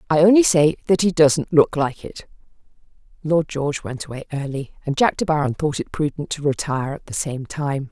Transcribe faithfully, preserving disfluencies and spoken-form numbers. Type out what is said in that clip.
I only say that he doesn't look like it." Lord George went away early, and Jack De Baron thought it prudent to retire at the same time.